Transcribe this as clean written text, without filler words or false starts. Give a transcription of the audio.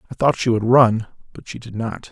I thought she would run, but she did not.